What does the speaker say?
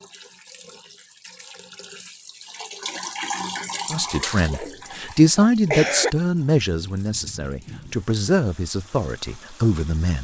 Trusted friend decided that stern measures were necessary to preserve his authority over the men.